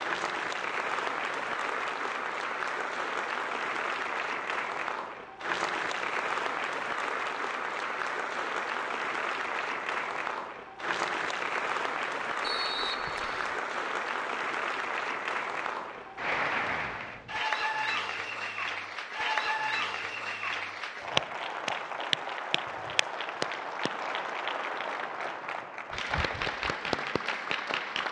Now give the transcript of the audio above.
(no speech)